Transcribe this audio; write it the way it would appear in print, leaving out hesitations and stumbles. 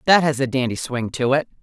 That has a dandy swing to it.